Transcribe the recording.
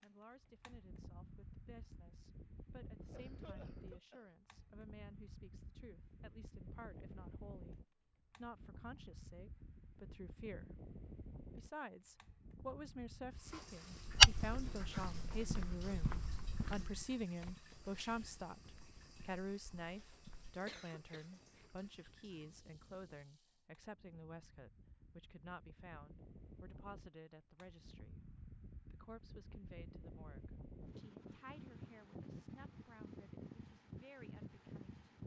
and Lars defended himself with fierceness, but at the same time with the assurance of a man who speaks the truth, at least in part if not wholly, not for conscience sake, but through fear. Besides, what was Morcerf seeking? He found Beauchamp pacing the room. On perceiving him, Beauchamp stopped. Caderousse knife, dark lantern, bunch of keys, and clothing, excepting the waistcoat, which could not be found, were deposited at the registry. The corpse was conveyed to the morgue. She had tied her hair with a snuff-brown ribbon, which was very unbecoming to